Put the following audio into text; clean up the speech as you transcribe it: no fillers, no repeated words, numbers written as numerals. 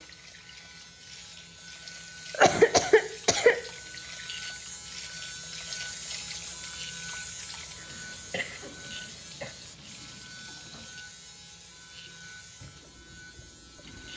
(no speech)